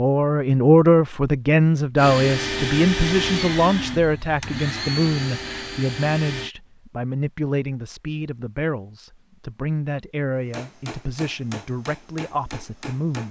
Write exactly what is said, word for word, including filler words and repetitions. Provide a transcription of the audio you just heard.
For, in order for the Gens of Darius to be in position to launch their attack against the moon, he had managed, by manipulating the speed of the barrels, to bring that area into position directly opposite the moon.